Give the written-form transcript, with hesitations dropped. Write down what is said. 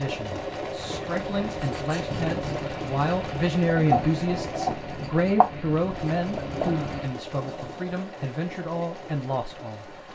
Stripling and slashed heads, wild, visionary enthusiasts, brave, heroic men who, in the struggle for freedom, had ventured all and lost all.